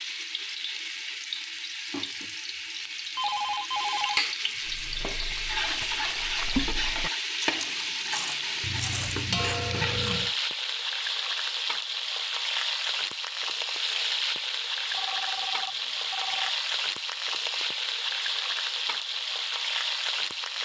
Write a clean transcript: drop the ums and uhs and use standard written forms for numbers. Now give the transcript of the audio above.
(no speech)